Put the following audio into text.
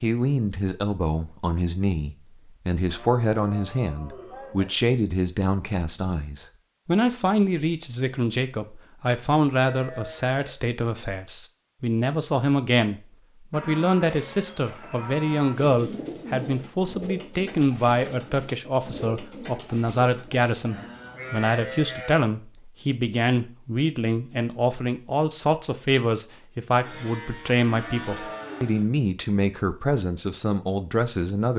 He leaned his elbow on his knee, and his forehead on his hand, which shaded his downcast eyes. When I finally reached Zichron Jacob, I found rather a sad state of affairs. We never saw him again, but we learned that his sister, a very young girl, had been forcibly taken by a Turkish officer of the Nazareth garrison. When I refused to tell him, he began wheedling and offering all sorts of favors if I would betray my people, leading me to make her presents of some old dresses and other